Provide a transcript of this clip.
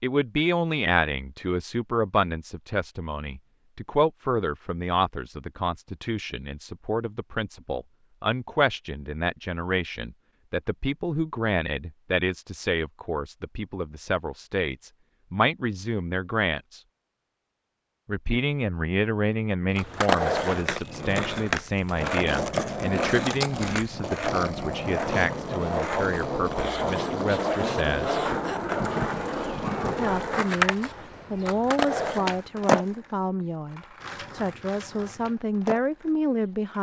It would be only adding to a superabundance of testimony to quote further from the authors of the Constitution in support of the principle, unquestioned in that generation, that the people who granted, that is to say, of course, the people of the several States, might resume their grants. Repeating and reiterating in many forms what is substantially the same idea, and attributing the use of the terms which he attacks to an ulterior purpose, Mr. Webster says: Afternoon, when all was quiet around the farmyard, Chatteras saw something very familiar behind